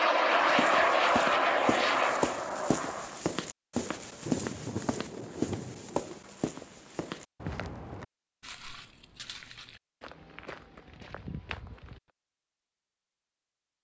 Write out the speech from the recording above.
(no speech)